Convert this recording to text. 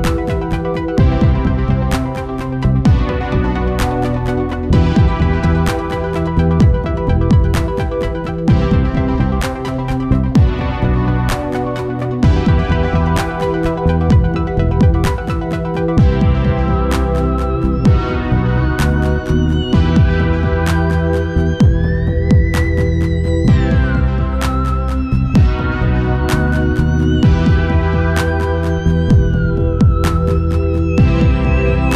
(no speech)